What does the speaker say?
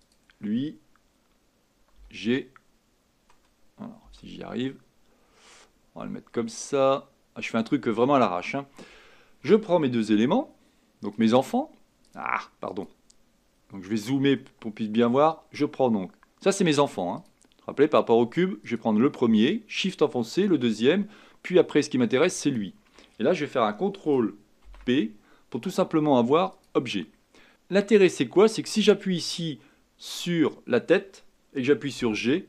lui, j'ai... Alors, si j'y arrive, on va le mettre comme ça. Je fais un truc vraiment à l'arrache. Hein. Je prends mes deux éléments, donc mes enfants. Ah, pardon. Donc je vais zoomer pour qu'on puisse bien voir. Je prends donc... Ça, c'est mes enfants. Hein. Vous vous rappelez, par rapport au cube, je vais prendre le premier, Shift enfoncé, le deuxième, puis après, ce qui m'intéresse, c'est lui. Et là, je vais faire un CTRL P pour tout simplement avoir objet. L'intérêt, c'est quoi? C'est que si j'appuie ici sur la tête et que j'appuie sur G,